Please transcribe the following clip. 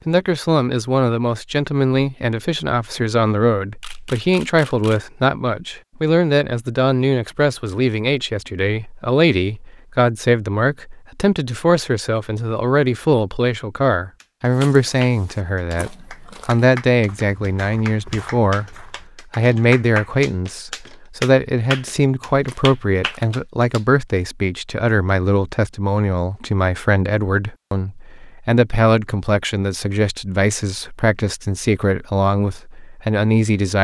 Conductor Slim is one of the most gentlemanly and efficient officers on the road, but he ain't trifled with, not much. We learned that as the Dawn Noon Express was leaving H yesterday, a lady, God save the mark, attempted to force herself into the already full palatial car. I remember saying to her that, on that day exactly 9 years before, I had made their acquaintance, so that it had seemed quite appropriate and like a birthday speech to utter my little testimonial to my friend Edward, and a pallid complexion that suggested vices practiced in secret along with an uneasy desire